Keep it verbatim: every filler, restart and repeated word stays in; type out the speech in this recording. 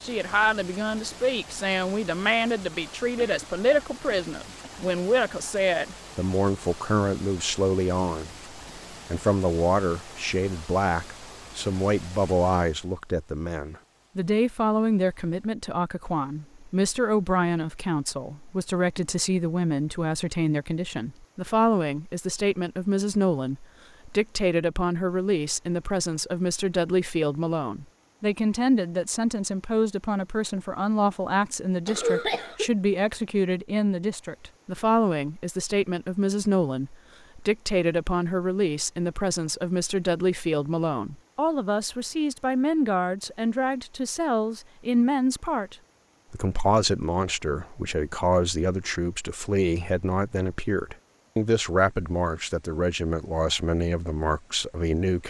She had hardly begun to speak, saying we demanded to be treated as political prisoners, when Whitaker said, The mournful current moved slowly on, and from the water, shaded black, some white bubble eyes looked at the men. The day following their commitment to Occoquan, Mister O'Brien of Council was directed to see the women to ascertain their condition. The following is the statement of Missus Nolan, dictated upon her release in the presence of Mister Dudley Field Malone. They contended that sentence imposed upon a person for unlawful acts in the district should be executed in the district. The following is the statement of Missus Nolan, dictated upon her release in the presence of Mister Dudley Field Malone. All of us were seized by men guards and dragged to cells in men's part. The composite monster which had caused the other troops to flee had not then appeared. In this rapid march that the regiment lost many of the marks of a new